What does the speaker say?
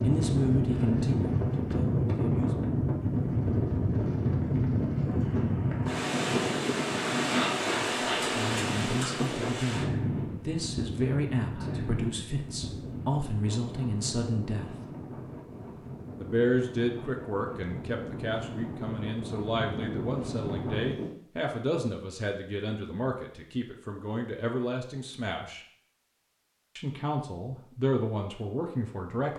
In this mood, he continued to tend to the amusement. This is very apt to produce fits, often resulting in sudden death. The bears did quick work and kept the cash week coming in so lively that one settling day, 6 of us had to get under the market to keep it from going to everlasting smash. Council, they're the ones we're working for directly.